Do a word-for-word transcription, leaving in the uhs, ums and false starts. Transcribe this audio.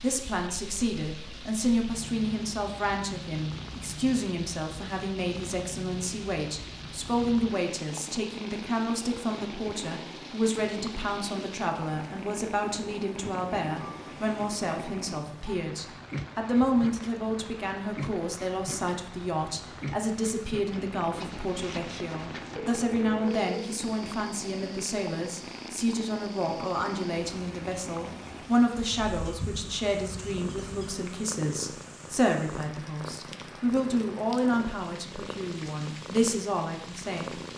His plan succeeded, and Signor Pastrini himself ran to him, excusing himself for having made His Excellency wait, scolding the waiters, taking the candlestick from the porter, who was ready to pounce on the traveller and was about to lead him to Albert, when Morcerf himself appeared. At the moment the boat began her course, they lost sight of the yacht, as it disappeared in the Gulf of Porto Vecchio. Thus every now and then he saw in fancy amid the sailors, seated on a rock or undulating in the vessel, one of the shadows which shared his dream with looks and kisses. "Sir," replied the host, "we will do all in our power to procure you one. This is all I can say."